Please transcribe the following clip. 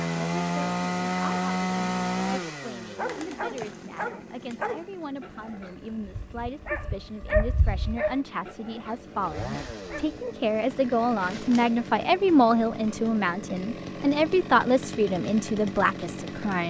Okay, so how about explaining or considering that against everyone upon whom even the slightest suspicion of indiscretion or unchastity has fallen, taking care as they go along to magnify every molehill into a mountain, and every thoughtless freedom into the blackest crime.